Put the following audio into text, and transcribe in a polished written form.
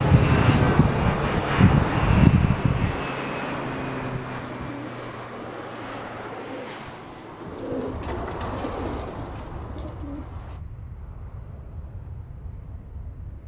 (no speech)